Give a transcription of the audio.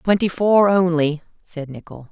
"24 only," said Nickel.